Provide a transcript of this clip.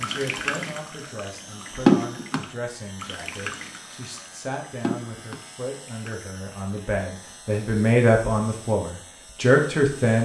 She had thrown off her dress and put on a dressing jacket. She sat down with her foot under her on the bed that had been made up on the floor, jerked her thin